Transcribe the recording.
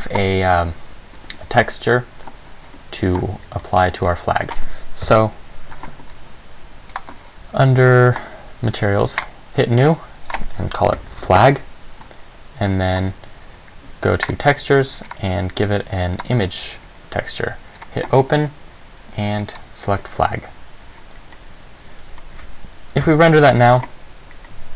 a texture to apply to our flag. So under materials, hit new and call it flag, and then go to textures and give it an image texture. Hit open and select flag. If we render that now,